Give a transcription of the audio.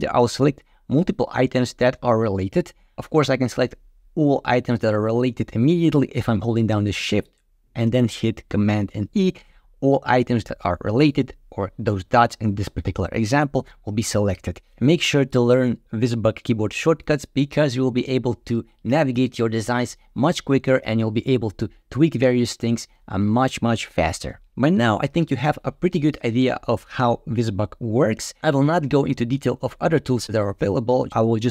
I'll select multiple items that are related. Of course, I can select all items that are related immediately if I'm holding down the Shift and then hit Command and E. All items that are related, or those dots in this particular example, will be selected. Make sure to learn VisBug keyboard shortcuts because you will be able to navigate your designs much quicker and you'll be able to tweak various things much faster. By now, I think you have a pretty good idea of how VisBug works. I will not go into detail of other tools that are available. I will just